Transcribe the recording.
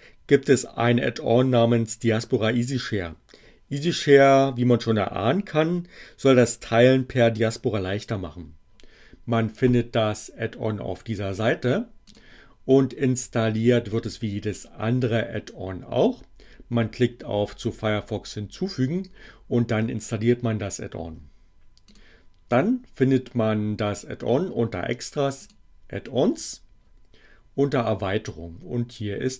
gibt es ein Add-on namens Diaspora EasyShare. EasyShare, wie man schon erahnen kann, soll das Teilen per Diaspora leichter machen. Man findet das Add-on auf dieser Seite und installiert wird es wie jedes andere Add-on auch. Man klickt auf zu Firefox hinzufügen und dann installiert man das Add-on. Dann findet man das Add-on unter Extras, Add-ons, unter Erweiterung und hier ist